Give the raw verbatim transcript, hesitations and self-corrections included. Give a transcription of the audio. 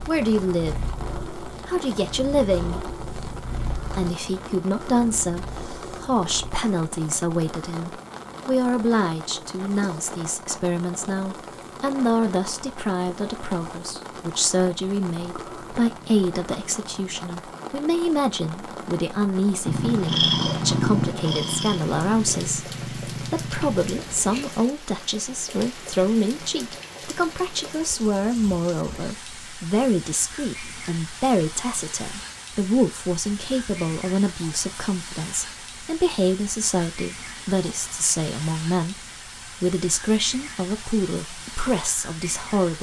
Where do you live? How do you get your living? And if he could not answer, harsh penalties awaited him. We are obliged to renounce these experiments now, and are thus deprived of the progress which surgery made by aid of the executioner. We may imagine, with the uneasy feeling which a complicated scandal arouses, that probably some old duchesses were thrown in cheek. The Comprachicos were, moreover, very discreet and very taciturn. The wolf was incapable of an abuse of confidence, and behaved in society, that is to say among men, with the discretion of a poodle. The press of this horrible